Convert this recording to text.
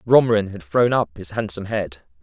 Romarin had thrown up his handsome head.